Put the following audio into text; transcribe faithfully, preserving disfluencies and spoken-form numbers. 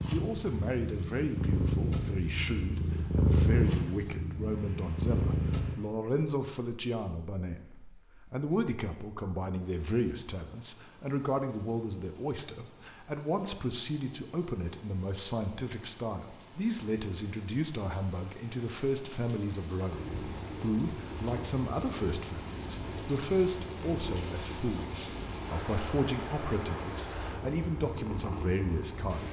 He also married a very beautiful, very shrewd, and very wicked Roman donzella, Lorenzo Feliciano by name. And the worthy couple, combining their various talents and regarding the world as their oyster, at once proceeded to open it in the most scientific style. These letters introduced our humbug into the first families of Rome, who, like some other first families, were first also as fools, as by forging opera tickets and even documents of various kinds.